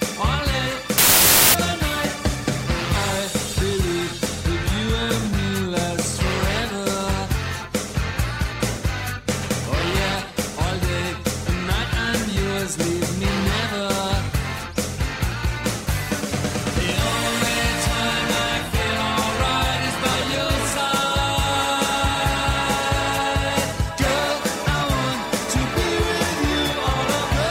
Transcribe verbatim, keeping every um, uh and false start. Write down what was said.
(no speech)